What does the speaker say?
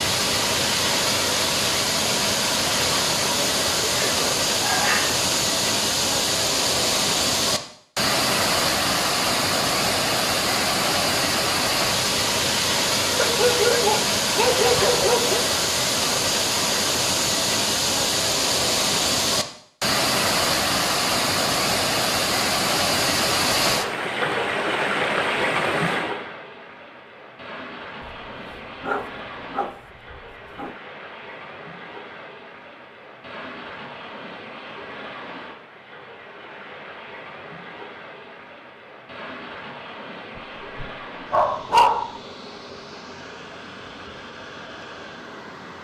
(no speech)